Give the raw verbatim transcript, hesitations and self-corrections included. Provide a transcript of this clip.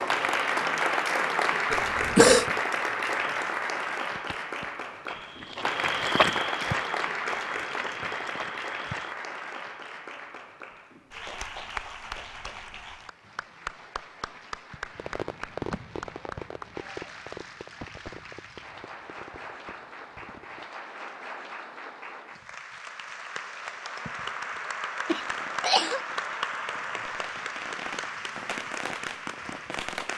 (no speech)